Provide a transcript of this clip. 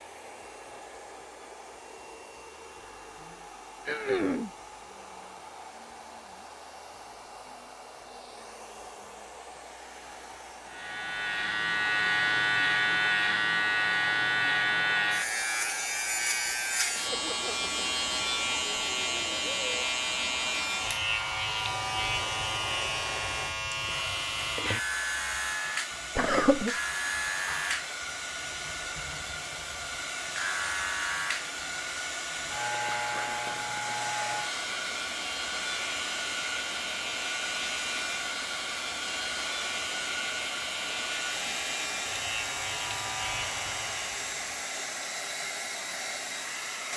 (no speech)